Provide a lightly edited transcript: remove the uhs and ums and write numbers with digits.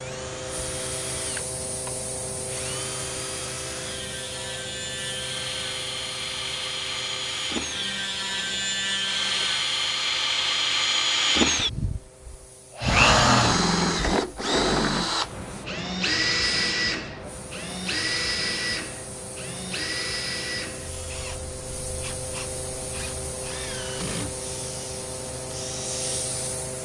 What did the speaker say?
(no speech)